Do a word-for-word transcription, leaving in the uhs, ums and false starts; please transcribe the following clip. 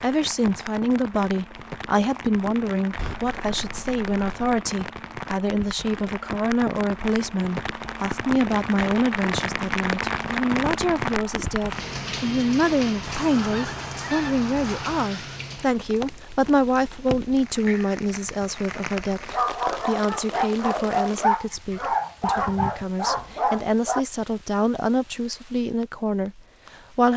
Ever since finding the body, I had been wondering what I should say when authority, either in the shape of a coroner or a policeman, asked me about my own adventures that night. When a lodger of yours is dead, and your mother in a fine way, wondering where you are. Thank you, but my wife won't need to remind Missus Ellsworth of her death. The answer came before Annesley could speak to the newcomers, and Annesley settled down unobtrusively in a corner, while